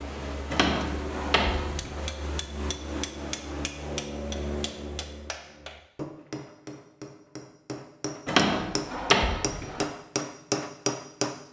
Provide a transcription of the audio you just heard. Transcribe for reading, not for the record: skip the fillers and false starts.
(no speech)